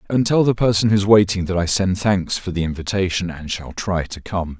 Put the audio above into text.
And tell the person who's waiting that I send thanks for the invitation and shall try to come.